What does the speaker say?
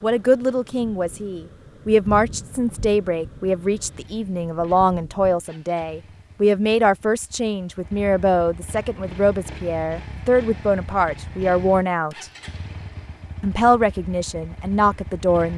What a good little king was he! We have marched since daybreak, we have reached the evening of a long and toilsome day. We have made our first change with Mirabeau, the second with Robespierre, the third with Bonaparte. We are worn out. Compel recognition and knock at the door in